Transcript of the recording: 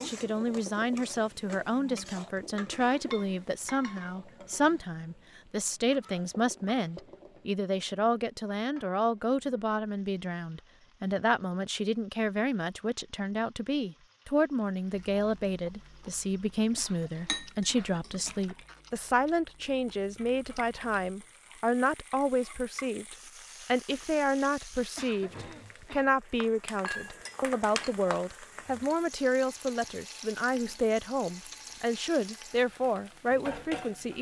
She could only resign herself to her own discomforts and try to believe that somehow, sometime, this state of things must mend. Either they should all get to land or all go to the bottom and be drowned, and at that moment she didn't care very much which it turned out to be. Toward morning the gale abated, the sea became smoother, and she dropped asleep. The silent changes made by time are not always perceived, and if they are not perceived, cannot be recounted. All about the world have more materials for letters than I who stay at home, and should, therefore, write with frequency